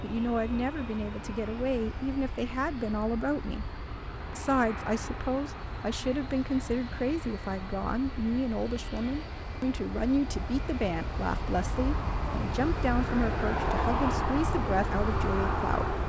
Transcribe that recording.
But you know I've never been able to get away, even if they had been all about me. Besides, I suppose I should have been considered crazy if I'd gone, me, an oldish woman." "I'm going to run you to beat the band," laughed Leslie, and jumped down from her perch to hug and squeeze the breath out of Julia Cloud.